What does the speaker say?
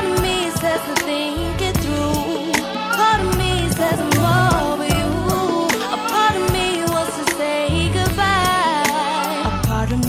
(no speech)